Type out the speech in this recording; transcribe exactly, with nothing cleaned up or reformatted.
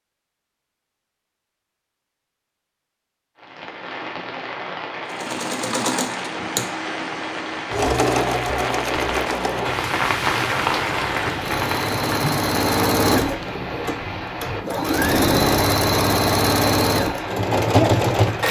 (no speech)